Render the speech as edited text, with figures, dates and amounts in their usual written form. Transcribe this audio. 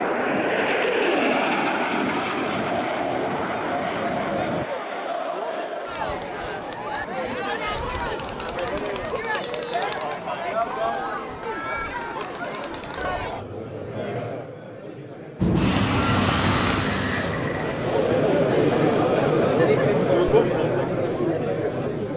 (no speech)